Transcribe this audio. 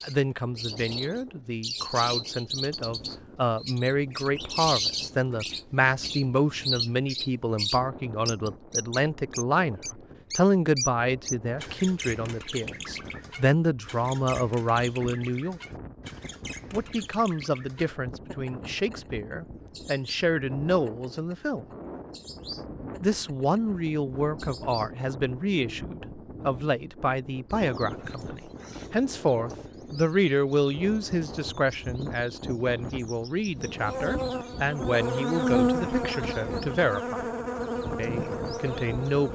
Then comes the vineyard, the crowd sentiment of merry grape harvest, then the massed emotion of many people embarking on an Atlantic liner, telling goodbye to their kindred on the piers, then the drama of arrival in New York. What becomes of the difference between Shakespeare and Sheridan Knowles in the film? This one reel work of art has been reissued of late by the Biograph Company. Henceforth, the reader will use his discretion as to when he will read the chapter and when he will go to the picture show to verify. They contain no